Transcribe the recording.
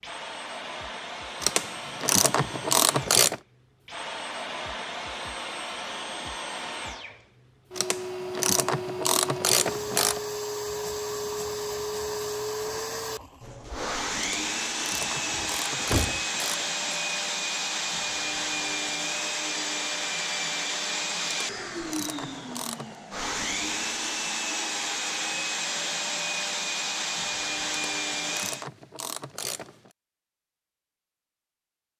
(no speech)